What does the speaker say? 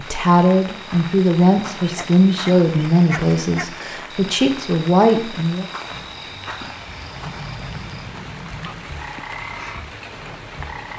tattered, and through the rents her skin showed in many places. Her cheeks were white and red.